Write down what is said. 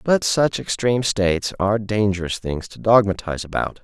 But such extreme states are dangerous things to dogmatize about.